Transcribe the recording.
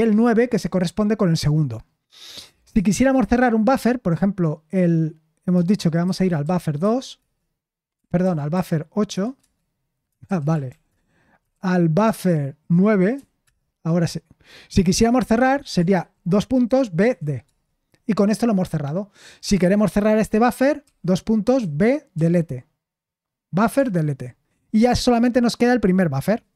el 9 que se corresponde con el segundo. Si quisiéramos cerrar un buffer, por ejemplo, hemos dicho que vamos a ir al buffer 2, perdón, al buffer 8, vale, al buffer 9, ahora sí. Si quisiéramos cerrar, sería 2 puntos BD. Y con esto lo hemos cerrado. Si queremos cerrar este buffer, 2 puntos B delete. Buffer delete. Y ya solamente nos queda el primer buffer.